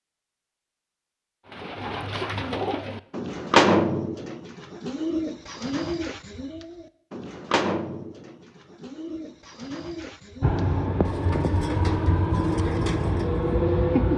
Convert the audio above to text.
(no speech)